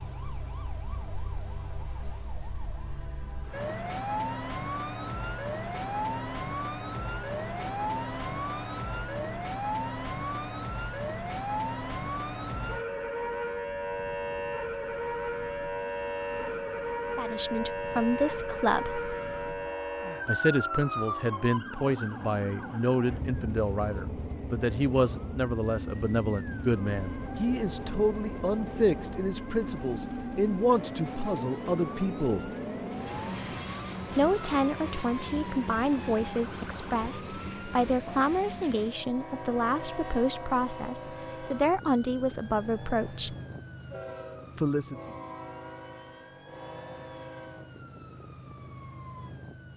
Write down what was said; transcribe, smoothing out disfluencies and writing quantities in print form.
Banishment from this club. I said his principles had been poisoned by a noted infidel writer, but that he was nevertheless a benevolent, good man. He is totally unfixed in his principles and wants to puzzle other people. No 10 or 20 combined voices expressed by their clamorous negation of the last proposed process that their Undy was above reproach. Felicity.